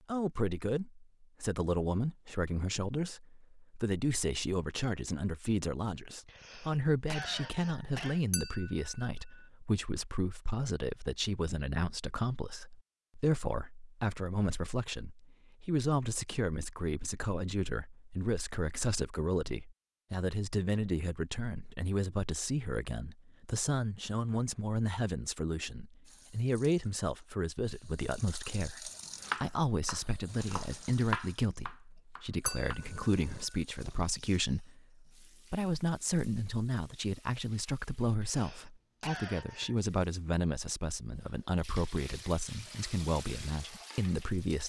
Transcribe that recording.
"Oh, pretty good," said the little woman, shrugging her shoulders, though they do say she overcharges and underfeeds her lodgers. On her bed she cannot have lain the previous night, which was proof positive that she was an announced accomplice. Therefore, after a moment's reflection, he resolved to secure Miss Greeb as a coadjutor and risk her excessive garrulity. Now that his divinity had returned and he was about to see her again, the sun shone once more in the heavens for Lucian, and he arrayed himself for his visit with the utmost care. "I always suspected Lydia as indirectly guilty," she declared in concluding her speech for the prosecution, "but I was not certain until now that she had actually struck the blow herself." Altogether, she was about as venomous a specimen of an unappropriated blessing as can well be imagined. In the previous